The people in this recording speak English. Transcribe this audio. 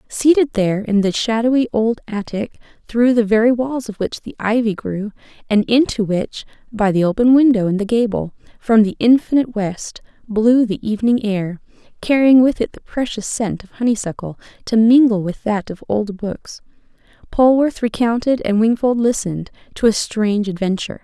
Seated there in the shadowy old attic, through the very walls of which the ivy grew, and into which, by the open window in the gable, from the infinite west, blew the evening air, carrying with it the precious scent of honeysuckle to mingle with that of old books, Polwarth recounted and Wingfold listened to a strange adventure.